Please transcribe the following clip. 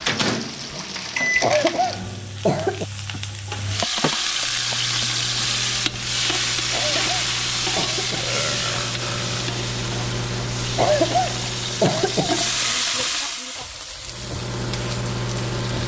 (no speech)